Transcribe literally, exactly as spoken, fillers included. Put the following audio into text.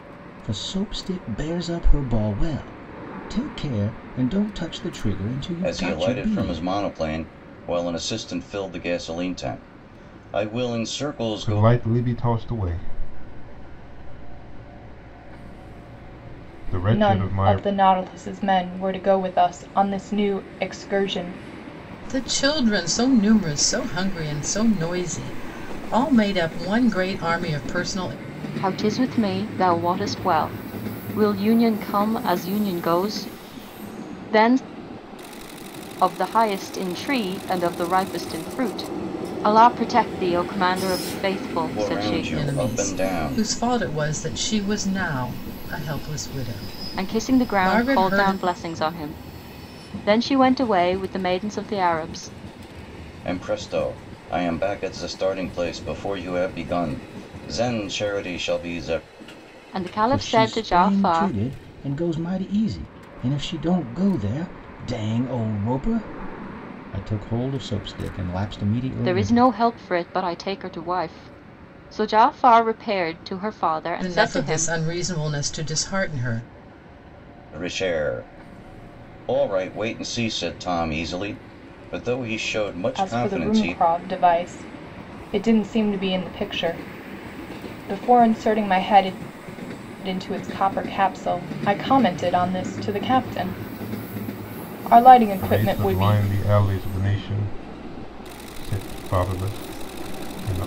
The Soap Stick bears up her ball well. Take care and don't touch the trigger until you As he alighted from his monoplane, while an assistant filled the gasoline tank. I will in circles go... Could rightly be tossed away. The None of, my... of the Nautilus's men were to go with us on this new excursion. The children, so numerous, so hungry, and so noisy, all made up one great army of personal... How 'tis with me, thou wottest well. Will union come as union goes? Then, of the highest in tree, and of the ripest in fruit, Allah protect thee, O Commander of the Faithful, All said she. Enemies, whose fault it was that she was now a helpless widow. And kissing the ground, Margaret called down blessings on him. Then she went away with the maidens of the Arabs. And presto, I am back at the starting place before you have begun. Then charity shall be the... And the Caliph said to Ja'far, and goes mighty easy, and if she don't go there, dang old roper. I took hold of Soap Stick and lapsed immediately. There is no help for it, but I take her to wife. So Ja'far repaired to her father and said to him, enough of this unreasonableness to dishearten her. Richer. All right, wait and see, said Tom easily, but though he showed much As confidence... As for the Ruhmkorff device, it didn't seem to be in the picture. Before inserting my head into its copper capsule, I commented on this to the captain. Our lighting equipment would be... line the alleys of the nation, sit fatherless.